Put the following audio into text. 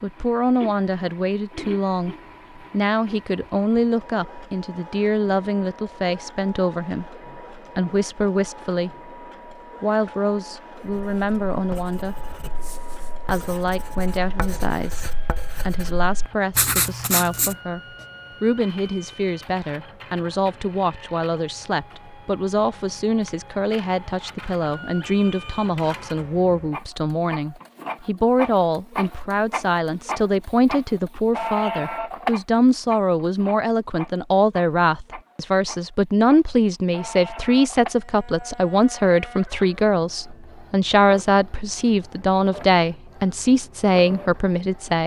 But poor Onawandah had waited too long. Now he could only look up into the dear loving little face bent over him, and whisper wistfully, "Wild Rose will remember Onawandah," as the light went out of his eyes, and his last breath was a smile for her. Reuben hid his fears better, and resolved to watch while others slept, but was off as soon as his curly head touched the pillow, and dreamed of tomahawks and war whoops till morning. He bore it all in proud silence till they pointed to the poor father, whose dumb sorrow was more eloquent than all their wrath. His verses, but none pleased me save 3 sets of couplets I once heard from 3 girls. And Shahrazad perceived the dawn of day, and ceased saying her permitted say.